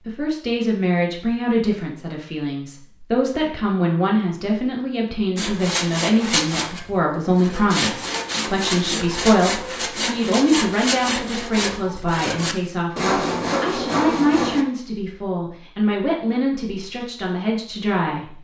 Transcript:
The first days of marriage bring out a different set of feelings, those that come when one has definitely obtained possession of anything that before was only promise. The collection should be spoiled; you need only to run down to the spring close by and say softly, "I should like my churns to be full, and my wet linen to be stretched on the hedge to dry."